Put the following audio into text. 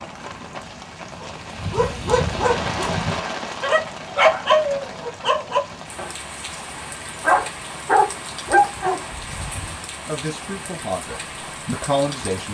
Of this fruitful project, the colonization